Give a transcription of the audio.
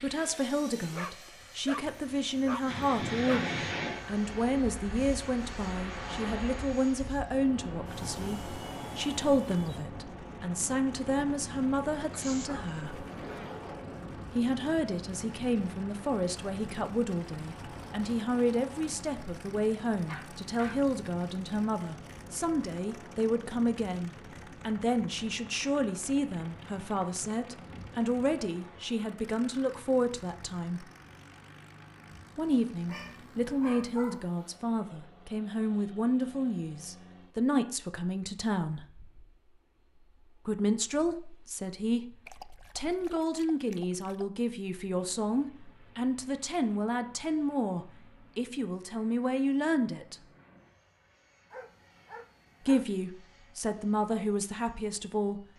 But as for Hildegard, she kept the vision in her heart always, and when, as the years went by, she had little ones of her own to rock to sleep, she told them of it, and sang to them as her mother had sung to her. He had heard it as he came from the forest where he cut wood all day, and he hurried every step of the way home to tell Hildegard and her mother. Some day they would come again, and then she should surely see them, her father said, and already she had begun to look forward to that time. One evening, little maid Hildegard's father came home with wonderful news. The knights were coming to town. "Good minstrel," said he, 10 golden guineas I will give you for your song, and to the 10 will add 10 more, if you will tell me where you learned it." "Give you," said the mother, who was the happiest of all,